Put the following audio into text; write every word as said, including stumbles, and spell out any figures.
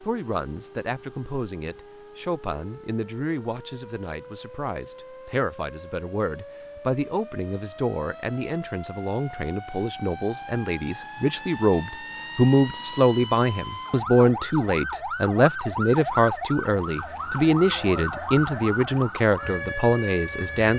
Story runs that after composing it, Chopin, in the dreary watches of the night, was surprised, terrified is a better word, by the opening of his door and the entrance of a long train of Polish nobles and ladies, richly robed, who moved slowly by him. He was born too late and left his native hearth too early to be initiated into the original character of the Polonaise as danced